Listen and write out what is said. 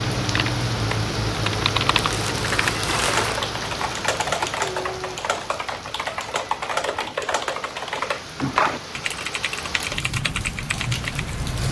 (no speech)